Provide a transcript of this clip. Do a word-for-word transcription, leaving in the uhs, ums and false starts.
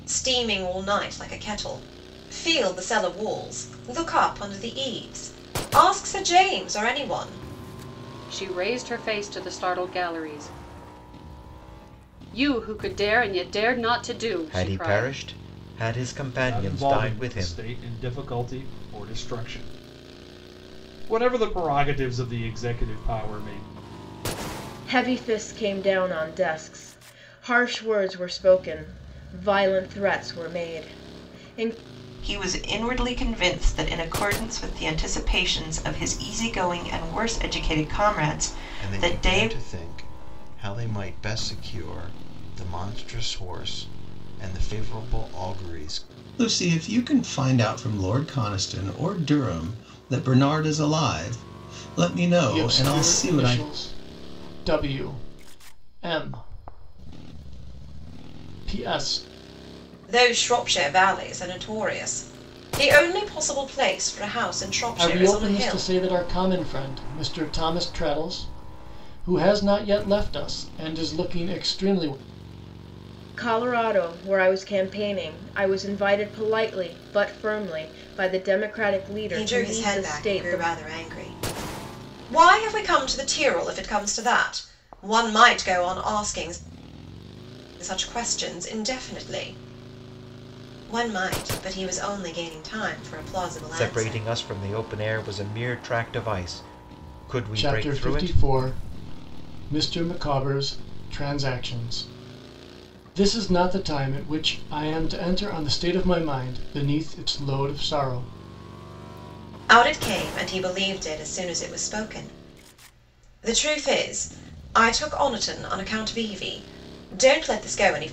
steaming all night like a kettle. Feel the cellar walls. Look up under the eaves. Ask Sir James or anyone. She raised her face to the startled galleries. You who could dare and yet dared not to do, Had he cried. perished? Had his companions died with him? State in difficulty or destruction. Whatever the prerogatives of the executive power may be. Heavy fists came down on desks. Harsh words were spoken. Violent threats were made. In He was inwardly convinced that in accordance with the anticipations of his easygoing and worse-educated comrades, and they that began Dave to think how they might best secure the monstrous horse and the favorable auguries. Lucy, if you can find out from Lord Coniston or Durham that Bernard is alive, let me know, Use and I'll see what initials. I... W. M. P S. Those Shropshire valleys are notorious. The only possible place for a house in Shropshire is on a hill. I reopen this to say that our common friend, Mister Thomas Traddles, who has not yet left us and is looking extremely well. Colorado, where I was campaigning, I was invited politely but firmly by the Democratic leader he drew to his head back and grew rather angry. Why have we come to the Tyrol if it comes to that? One might go on asking such questions indefinitely. One might, but he was only gaining time for a plausible answer. Separating us from the open air was a mere tract of ice. Could we break through it? Chapter fifty-four. Mister Micawber's Transactions. This is not the time at which I am to enter on the state of my mind beneath its load of sorrow. Out it came, and he believed it as soon as it was spoken. The truth is, I took Oniton on account of Evie. Don't let this go any